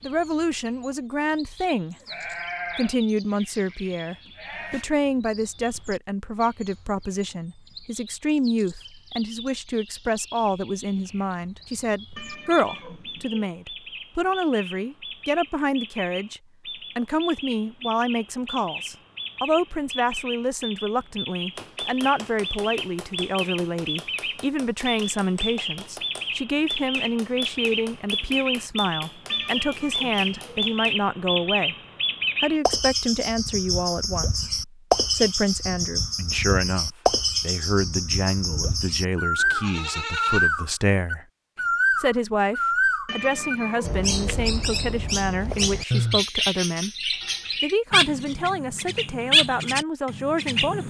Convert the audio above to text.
The revolution was a grand thing, continued Monsieur Pierre, betraying by this desperate and provocative proposition his extreme youth and his wish to express all that was in his mind. She said, "Girl," to the maid, "put on a livery, get up behind the carriage, and come with me while I make some calls." Although Prince Vasily listened reluctantly and not very politely to the elderly lady, even betraying some impatience, she gave him an ingratiating and appealing smile and took his hand that he might not go away. "How do you expect him to answer you all at once?" said Prince Andrew. And sure enough, they heard the jangle of the jailer's keys at the foot of the stair, said his wife, addressing her husband in the same coquettish manner in which she spoke to other men. "The Vicomte has been telling us such a tale about Mademoiselle Georges and Bonaparte